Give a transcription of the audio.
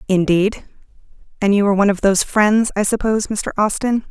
Indeed. And you were one of those friends, I suppose, Mr. Austin?